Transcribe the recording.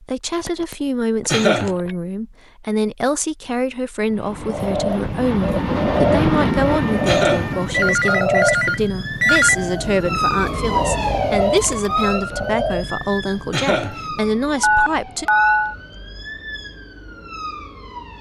They chatted a few moments in the drawing room, and then Elsie carried her friend off with her to her own room, that they might go on with their talk while she was getting dressed for dinner. This is a turban for Aunt Phyllis, and this is a pound of tobacco for old Uncle Jack, and a nice pipe too.